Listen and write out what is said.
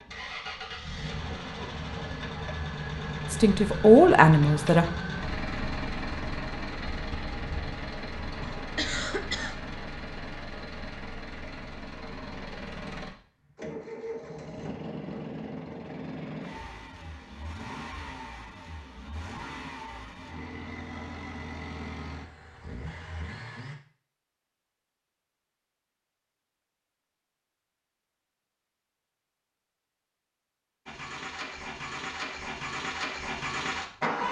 Distinctive of all animals that are